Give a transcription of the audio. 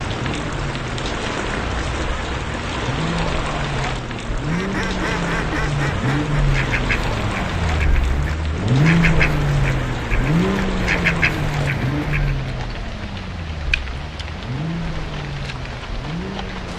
(no speech)